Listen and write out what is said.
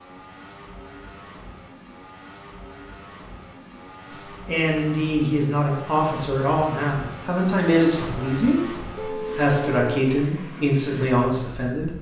And indeed, he is not an officer at all now. Haven't I made it so easy?" asked Rakitin, instantly almost offended.